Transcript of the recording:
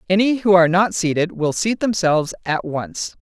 Any who are not seated will seat themselves at once.